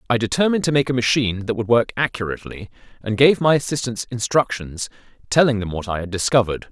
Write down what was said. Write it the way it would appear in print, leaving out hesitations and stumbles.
I determined to make a machine that would work accurately and gave my assistants instructions, telling them what I had discovered.